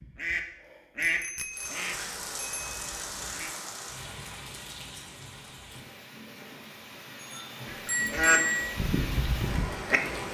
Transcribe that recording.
(no speech)